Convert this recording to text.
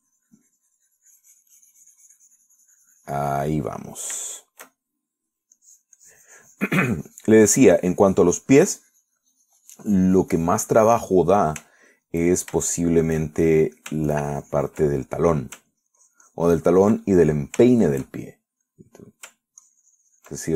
Ahí vamos. Le decía, en cuanto a los pies, lo que más trabajo da es posiblemente la parte del talón. O del talón y del empeine del pie. Es decir,